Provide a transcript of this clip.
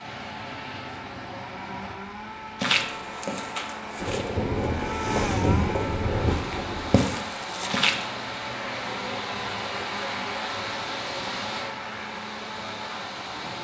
(no speech)